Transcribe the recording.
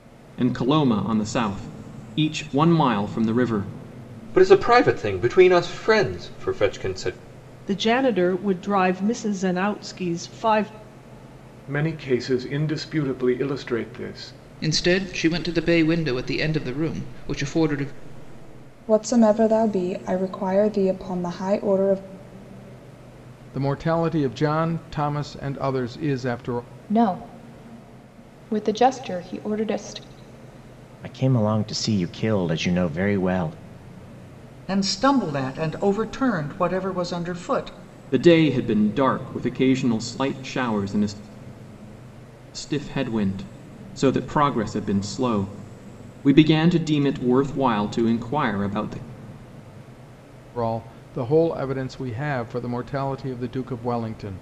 and Coloma on the south, each 1 mile from the river. But it's a private thing between us friends, Ferfetchkin said. The janitor would drive Mrs. Zanoutsky's 5... Many cases indisputably illustrate this. Instead, she went to the bay window at the end of the room, which afforded a... Whatsoever thou be, I require thee upon the high order of... The mortality of John, Thomas, and others is, after all... No. With a gesture, he ordered us to... I came along to see you killed, as you know very well. And stumbled at and overturned whatever was underfoot. The day had been dark, with occasional slight showers and a stiff headwind, so that progress had been slow. We began to deem it worthwhile to inquire about the whole evidence we have for the mortality of the Duke of Wellington.